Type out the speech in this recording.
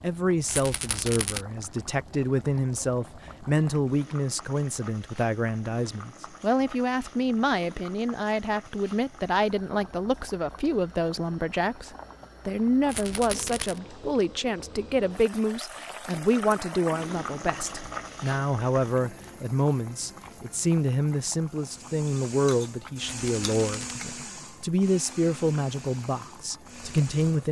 Every self-observer has detected within himself mental weakness coincident with aggrandizements. Well, if you ask me my opinion, I'd have to admit that I didn't like the looks of a few of those lumberjacks. There never was such a bully chance to get a big moose, and we want to do our level best. Now, however, at moments, it seemed to him the simplest thing in the world that he should be a lord. To be this fearful magical box, to contain within